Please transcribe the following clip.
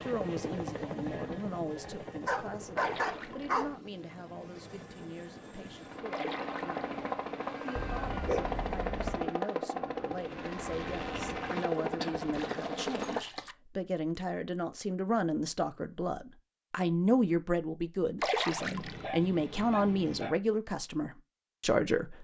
Jerome was easygoing, and always took things placidly, but he did not mean to have all those 15 years of patient courting for nothing. He had thought it as a matter of saying no sooner or later than say yes, for no other reason than to have a change. But getting tired did not seem to run in the Stockard blood. "I know your bread will be good," she said, "and you may count on me as a regular customer." Charger.